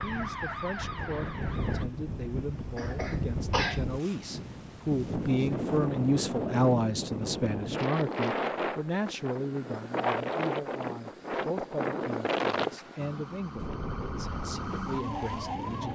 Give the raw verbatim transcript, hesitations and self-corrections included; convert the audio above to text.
These the French court pretended they would employ against the Genoese, who, being firm and useful allies to the Spanish monarchy, were naturally regarded with an evil eye both by the King of France and of England, since secretly and brazen allegiance